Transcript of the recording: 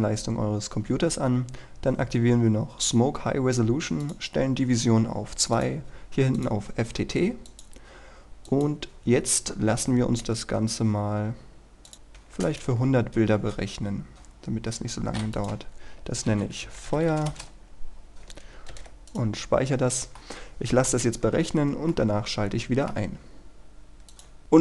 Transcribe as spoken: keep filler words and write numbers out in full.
Leistung eures Computers an. Dann aktivieren wir noch Smoke High Resolution, stellen die Vision auf zwei, hier hinten auf F T T. Und jetzt lassen wir uns das Ganze mal vielleicht für hundert Bilder berechnen, damit das nicht so lange dauert. Das nenne ich Feuer und speichere das. Ich lasse das jetzt berechnen und danach schalte ich wieder ein.